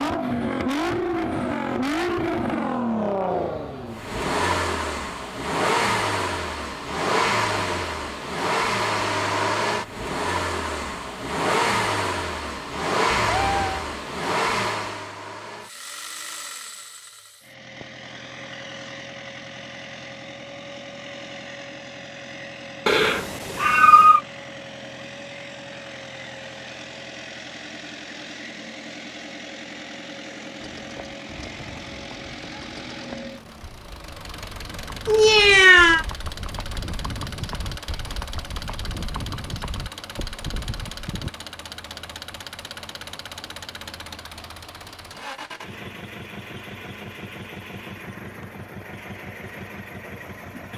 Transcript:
(no speech)